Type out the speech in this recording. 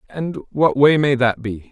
And what way may that be?